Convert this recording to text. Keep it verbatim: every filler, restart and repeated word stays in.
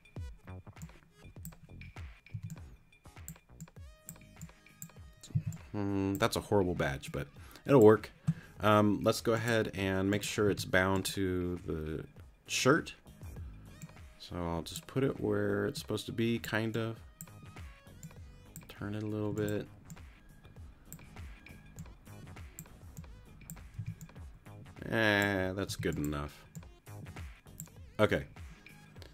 Mm, that's a horrible badge, but it'll work. Um, let's go ahead and make sure it's bound to the shirt. So I'll just put it where it's supposed to be, kind of. Turn it a little bit. Eh, that's good enough. Okay.